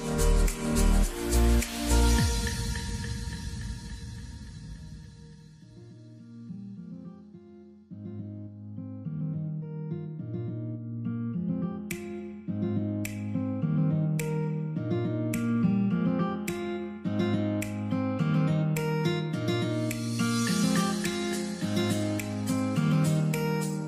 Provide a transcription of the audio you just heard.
(no speech)